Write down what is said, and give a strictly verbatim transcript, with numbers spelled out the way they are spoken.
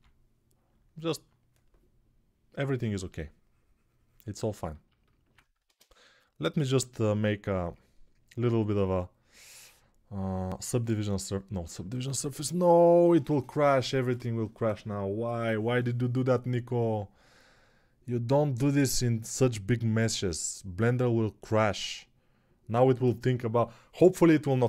Just everything is okay. It's all fine. Let me just uh, make a little bit of a uh, subdivision surface. No, subdivision surface. No, it will crash. Everything will crash now. Why? Why did you do that, Nico? You don't do this in such big meshes. Blender will crash. Now it will think about... Hopefully it will not